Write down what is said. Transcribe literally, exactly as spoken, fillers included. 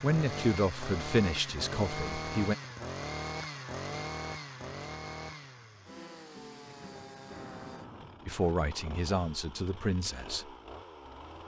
When Nekhludoff had finished his coffee, he went before writing his answer to the princess.